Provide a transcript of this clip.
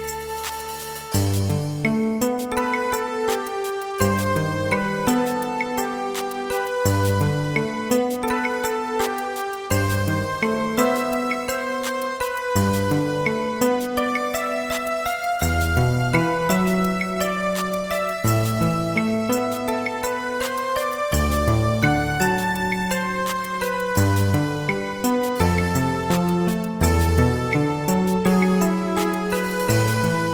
(no speech)